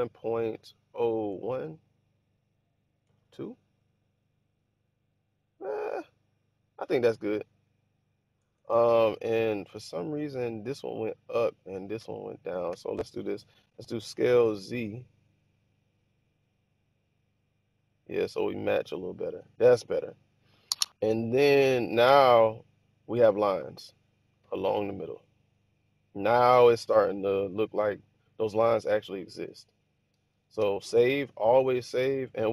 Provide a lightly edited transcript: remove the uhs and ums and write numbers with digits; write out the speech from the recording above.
9.012. I think that's good. And for some reason, this one went up and this one went down. So let's do this. Let's do scale Z. Yeah, so we match a little better. That's better. And then now we have lines along the middle. Now it's starting to look like those lines actually exist. So save, always save. And